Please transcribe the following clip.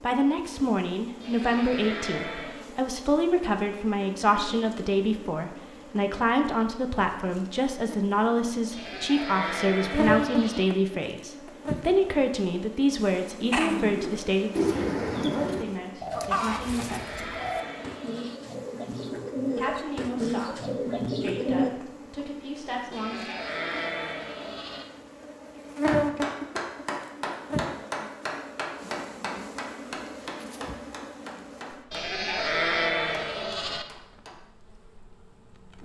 By the next morning, November 18th, I was fully recovered from my exhaustion of the day before, and I climbed onto the platform just as the Nautilus's chief officer was pronouncing his daily phrase. Then it occurred to me that these words either referred to the state of the sea, or what they meant is nothing in sight. Captain Nemo stopped, straightened up, took a few steps along the shore.